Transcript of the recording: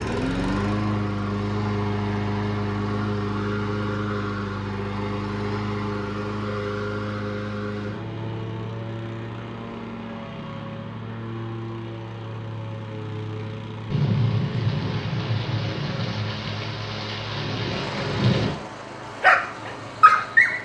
(no speech)